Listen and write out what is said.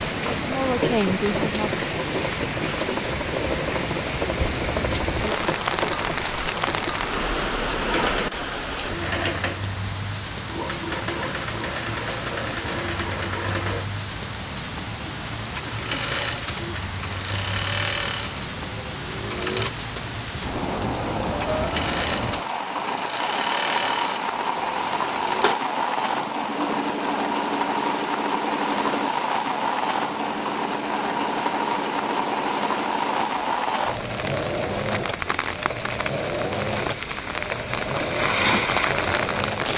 Smaller cane do have nuts.